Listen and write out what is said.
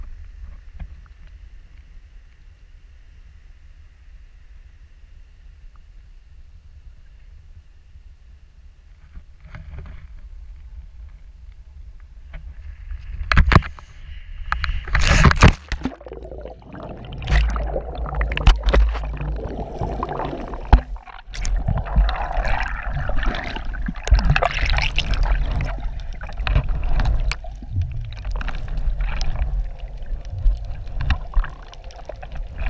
(no speech)